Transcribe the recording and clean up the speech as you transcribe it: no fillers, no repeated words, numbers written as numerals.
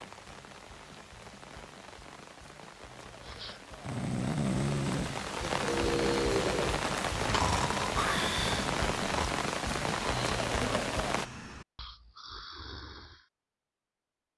(no speech)